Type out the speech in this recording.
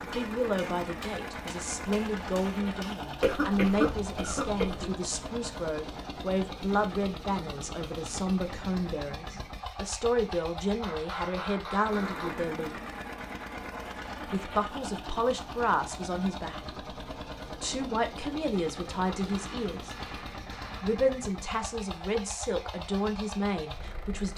big willow by the gate has a splendid golden dawn, and the maples that scattered through the spruce grove wave blood-red banners over the sombre cone-bearers. The Storygirl generally had her head garlanded with their loot. With buckles of polished brass was on his back. 2 white camellias were tied to his ears. Ribbons and tassels of red silk adorned his mane, which was